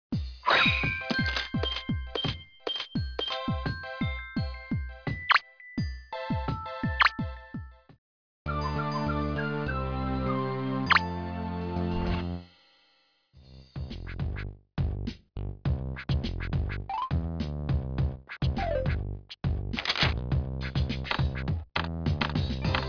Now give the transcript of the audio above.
(no speech)